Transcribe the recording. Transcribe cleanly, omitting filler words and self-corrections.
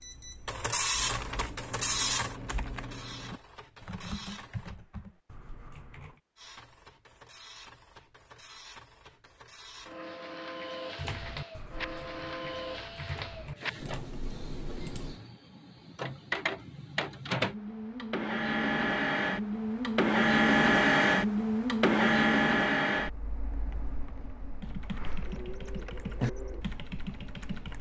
(no speech)